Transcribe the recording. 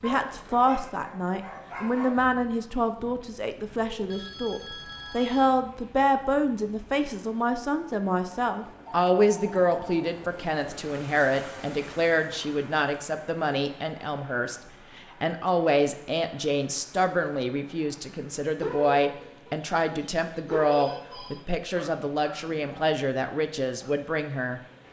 We had to fast that night, and when the man and his 12 daughters ate the flesh of the stork, they hurled the bare bones in the faces of my sons and myself. Always the girl pleaded for Kenneth to inherit, and declared she would not accept the money and Elmhurst. And always Aunt Jane stubbornly refused to consider the boy, and tried to tempt the girl with pictures of the luxury and pleasure that riches would bring her.